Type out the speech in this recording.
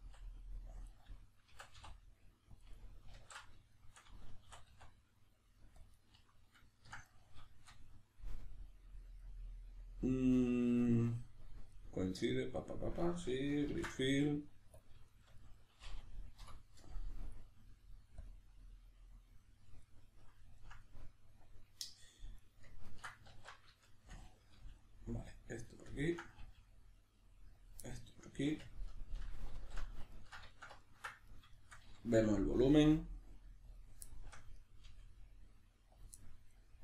Coincide, sí, Bridgefield. Vale, esto por aquí. Esto por aquí. Vemos el volumen.